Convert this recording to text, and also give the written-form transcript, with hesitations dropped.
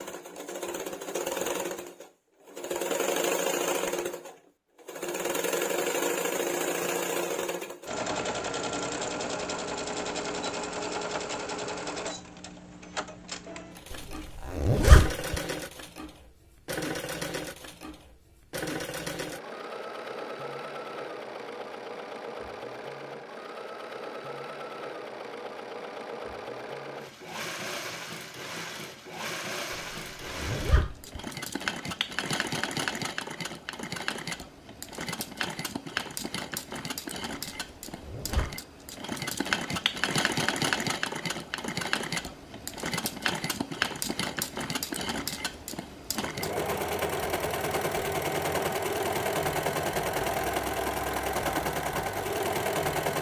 (no speech)